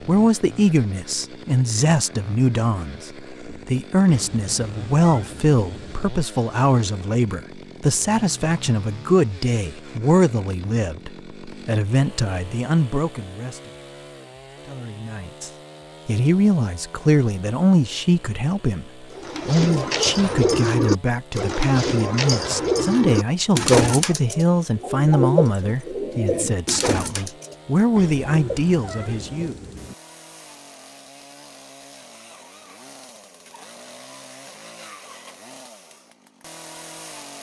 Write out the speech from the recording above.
Where was the eagerness and zest of new dawns? The earnestness of well-filled, purposeful hours of labor? The satisfaction of a good day, worthily lived? At Eventide, the unbroken rest of stellar nights. Yet he realized clearly that only she could help him. Only she could guide him back to the path he had missed. "Someday I shall go over the hills and find them all, Mother," he had said stoutly. Where were the ideals of his youth?